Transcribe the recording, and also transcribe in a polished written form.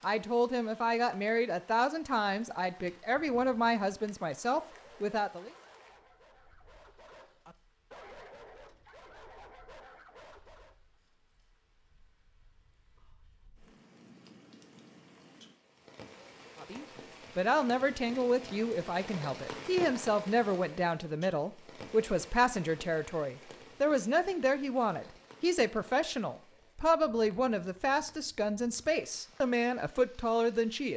I told him if I got married 1,000 times, I'd pick every one of my husbands myself without the least. But I'll never tangle with you if I can help it. He himself never went down to the middle, which was passenger territory. There was nothing there he wanted. He's a professional, probably one of the fastest guns in space. A man a foot taller than she is.